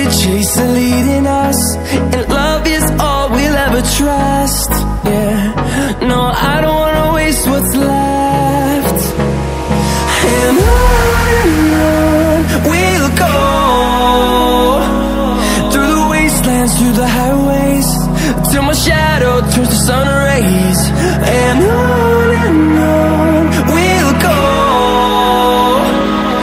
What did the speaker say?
Chaser leading us, and love is all we'll ever trust. Yeah, no, I don't wanna waste what's left. And on we'll go, through the wastelands, through the highways, till my shadow turns to sun rays. And on we'll go.